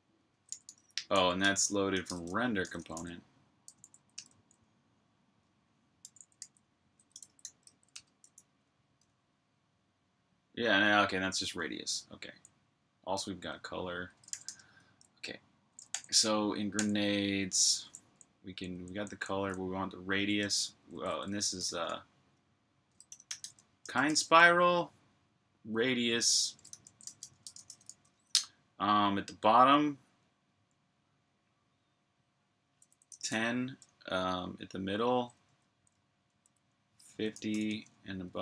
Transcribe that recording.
Oh, and that's loaded from render component. Yeah, okay, that's just radius. Okay. Also, we've got color. Okay. So in grenades, we got the color, but we want the radius. Oh, and this is kind spiral, radius. At the bottom, 10. At the middle, 50, and above.